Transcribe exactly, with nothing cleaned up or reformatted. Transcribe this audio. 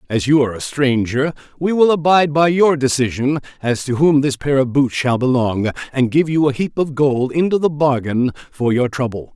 As you are a stranger, we will abide by your decision as to whom this pair of boots shall belong, and give you a heap of gold into the bargain for your trouble.